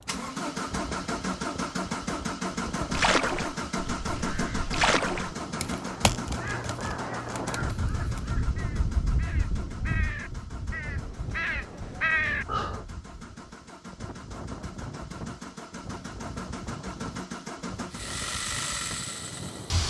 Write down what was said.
(no speech)